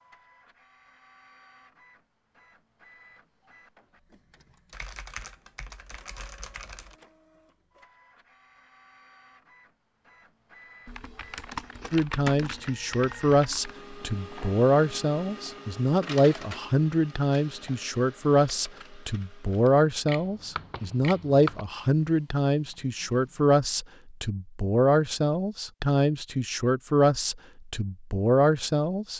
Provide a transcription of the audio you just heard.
Times too short for us to bore ourselves? Is not life 100 times too short for us to bore ourselves? Is not life 100 times too short for us to bore ourselves? Times too short for us to bore ourselves?